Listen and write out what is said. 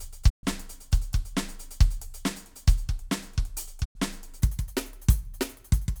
(no speech)